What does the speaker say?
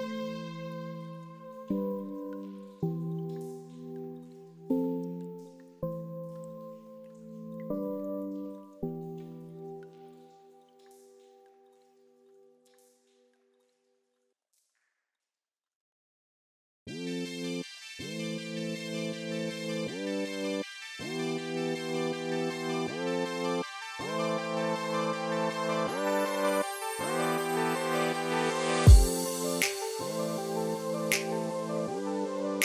(no speech)